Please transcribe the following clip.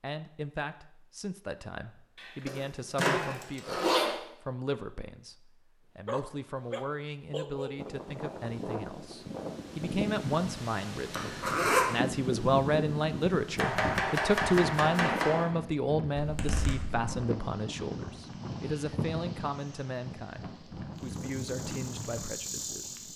And, in fact, since that time, he began to suffer from fever, from liver pains, and mostly from a worrying inability to think of anything else. He became at once mind-ridden, and as he was well-read in light literature, it took to his mind the form of the old man of the sea fastened upon his shoulders. It is a failing common to mankind, whose views are tinged by prejudices.